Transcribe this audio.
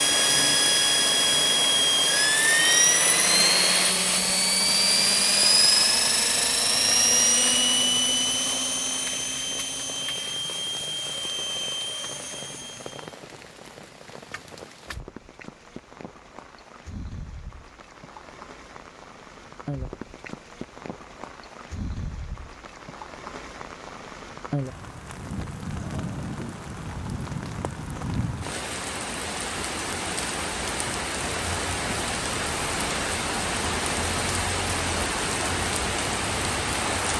(no speech)